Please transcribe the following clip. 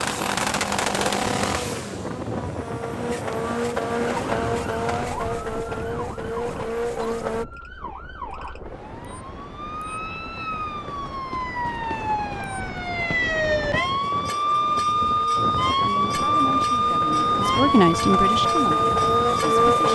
Organized in British Columbia.